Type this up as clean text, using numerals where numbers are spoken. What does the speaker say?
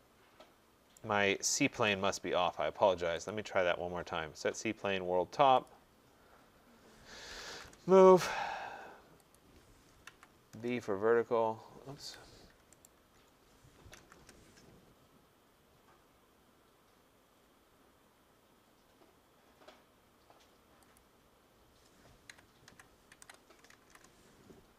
My seaplane must be off. I apologize. Let me try that one more time. Set seaplane world top. Move. V for vertical. Oops.